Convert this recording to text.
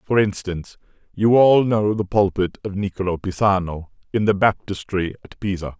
For instance, you all know the pulpit of Niccolò Pisano in the baptistry at Pisa.